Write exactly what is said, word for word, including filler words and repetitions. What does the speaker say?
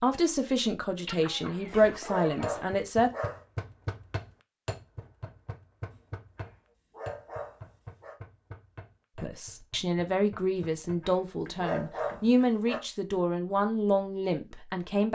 After sufficient cogitation, he broke silence, and it said, in a very grievous and doleful tone. Newman reached the door in one long limp, and came